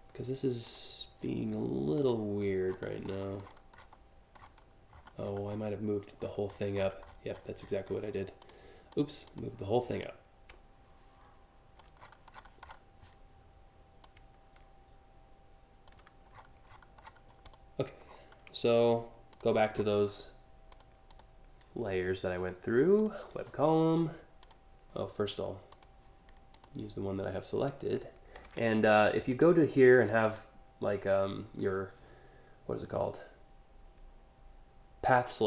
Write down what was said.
Because this is being a little weird right now. Oh, I might have moved the whole thing up. Yep, that's exactly what I did. Oops, moved the whole thing up. Okay, so go back to those layers that I went through. Web column. Oh, first I'll use the one that I have selected. And if you go to here and have like your, what is it called? Path